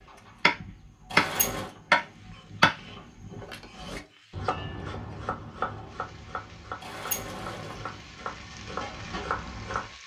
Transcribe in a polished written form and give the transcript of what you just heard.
(no speech)